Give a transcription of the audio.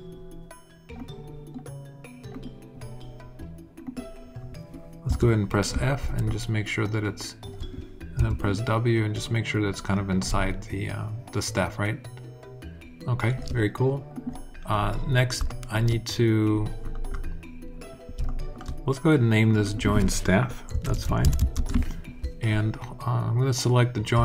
Let's go ahead and press F and just make sure that it's, and then press W and just make sure that it's kind of inside the staff, right? Okay, very cool. Next, I need to, let's go ahead and name this join staff. That's fine. And I'm going to select the join